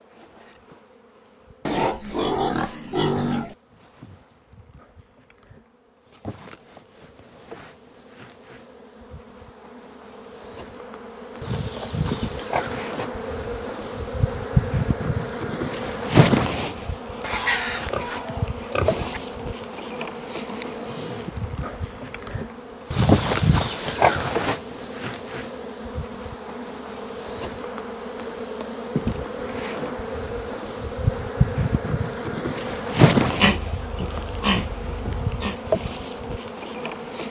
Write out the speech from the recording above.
(no speech)